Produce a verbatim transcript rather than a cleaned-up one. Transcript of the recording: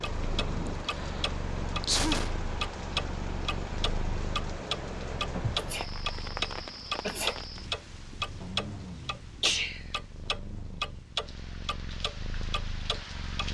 (no speech)